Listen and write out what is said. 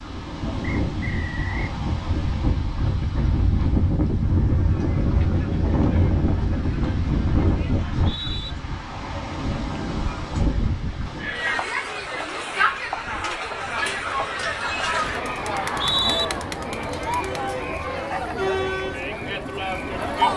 (no speech)